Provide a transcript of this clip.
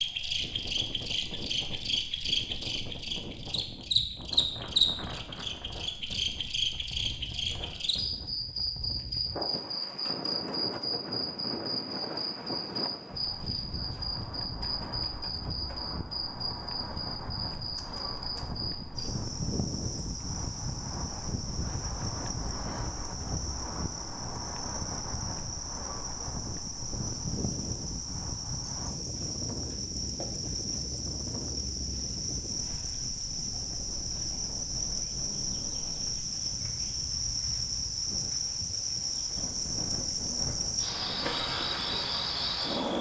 (no speech)